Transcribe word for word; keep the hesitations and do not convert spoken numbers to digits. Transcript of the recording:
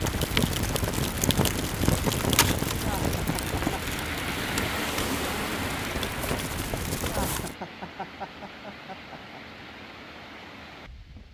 (no speech)